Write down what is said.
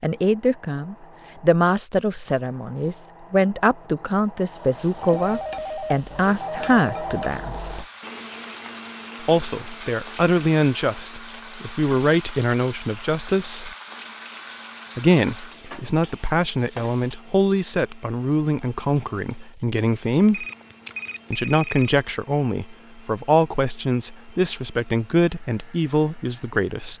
An aide-de-camp, the master of ceremonies, went up to Countess Bezúkhova and asked her to dance. Also, they are utterly unjust. If we were right in our notion of justice, again, is not the passionate element wholly set on ruling and conquering and getting fame? And should not conjecture only, for of all questions, this respecting good and evil is the greatest.